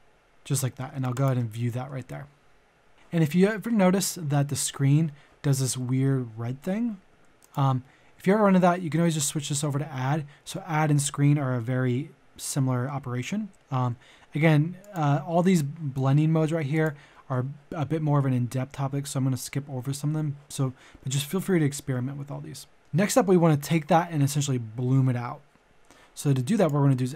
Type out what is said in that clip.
just like that. And I'll go ahead and view that right there. And if you ever notice that the screen does this weird red thing, if you ever run into that, you can always just switch this over to add. So add and screen are a very similar operation. Again, all these blending modes right here are a bit more of an in-depth topic, so I'm going to skip over some of them. But just feel free to experiment with all these. Next up, we want to take that and essentially bloom it out. So to do that, what we're going to do is